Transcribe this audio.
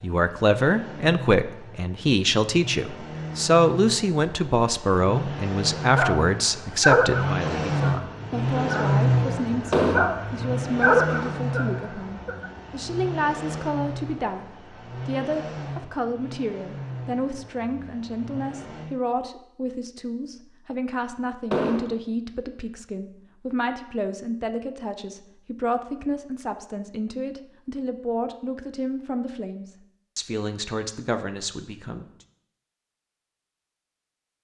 You are clever and quick, and he shall teach you." So Lucy went to Bobsborough and was afterwards accepted by Lady Fawn. Emperor's wife was named Celia, and she was most beautiful to look upon. The shilling license color to be dark, the other of colored material. Then with strength and gentleness he wrought with his tools, having cast nothing into the heat but the pigskin. With mighty blows and delicate touches he brought thickness and substance into it, until the board looked at him from the flames. His feelings towards the governess would become